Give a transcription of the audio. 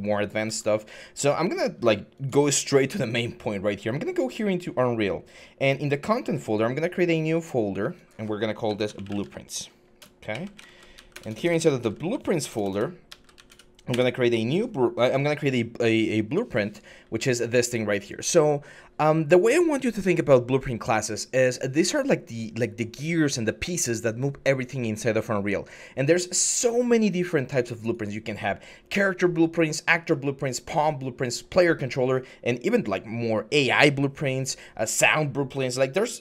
more advanced stuff. So I'm gonna like go straight to the main point right here. I'm gonna go here into Unreal, and in the content folder, I'm gonna create a new folder, and we're gonna call this Blueprints. Okay, and here inside of the Blueprints folder, I'm gonna create a new a blueprint, which is this thing right here. So the way I want you to think about blueprint classes is these are like the gears and the pieces that move everything inside of Unreal. And there's so many different types of blueprints you can have: character blueprints, actor blueprints, palm blueprints, player controller, and even like more AI blueprints, sound blueprints. Like there's